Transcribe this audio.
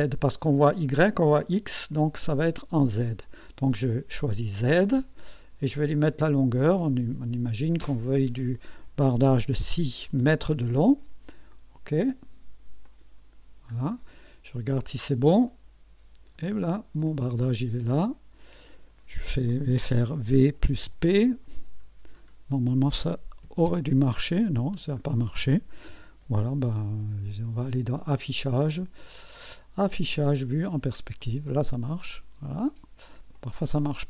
Parce qu'on voit Y, on voit X, donc ça va être en Z. Donc je choisis Z et je vais lui mettre la longueur. On imagine qu'on veuille du bardage de 6 mètres de long. OK. Voilà. Je regarde si c'est bon. Et voilà, mon bardage il est là. Je vais faire V plus P. Normalement ça aurait dû marcher. Non, ça n'a pas marché. Voilà, on va aller dans affichage. Affichage vue en perspective. Là ça marche. Voilà. Parfois ça marche